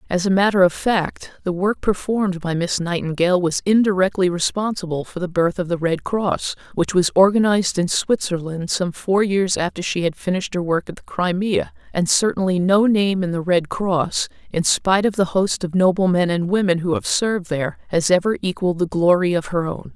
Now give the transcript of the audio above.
As a matter of fact, the work performed by Miss Nightingale was indirectly responsible for the birth of the Red Cross, which was organized in Switzerland some 4 years after she had finished her work at the Crimea, and certainly no name in the Red Cross, in spite of the host of noblemen and women who have served there, has ever equaled the glory of her own.